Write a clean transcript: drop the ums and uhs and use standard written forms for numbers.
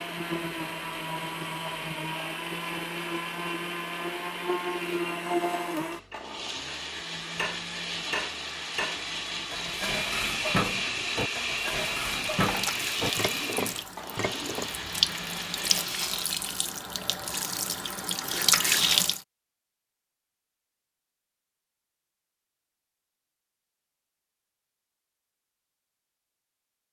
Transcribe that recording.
(no speech)